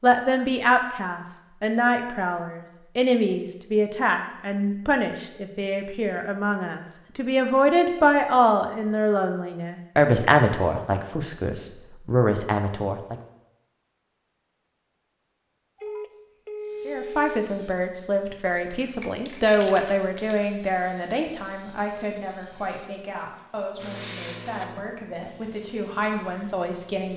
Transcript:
Let them be outcasts and night prowlers, enemies to be attacked and punished if they appear among us, to be avoided by all in their loneliness. Urbis amator, like fuscus; ruris amator, like... Here, 5 of the birds lived very peaceably, though what they were doing there in the daytime I could never quite make out. I was making a sad work of it, with the 2 hind ones always getting